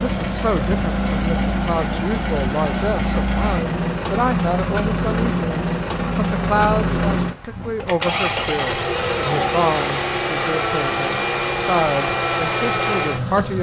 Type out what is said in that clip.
This was so different from Mrs. Todd's usual largesse of mind that I had a moment's uneasiness, but the cloud passed quickly over her spirit and was gone into the table, sighed, and kissed her with hearty